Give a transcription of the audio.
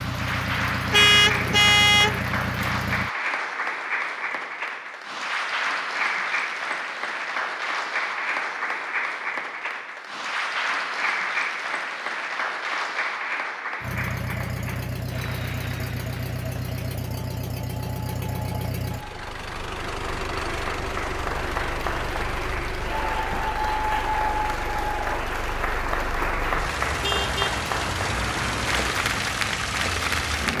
(no speech)